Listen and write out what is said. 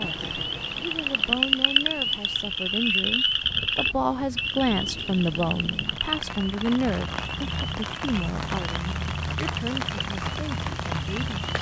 Neither the bone nor nerve has suffered injury. The ball has glanced from the bone, passed under the nerve, and cut the femoral artery. Your turn, Kitten. Thank you for breathing.